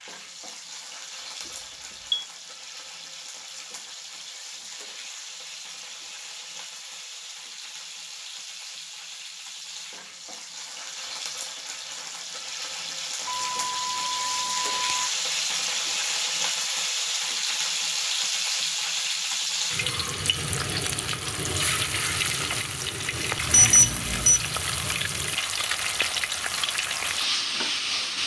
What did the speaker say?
(no speech)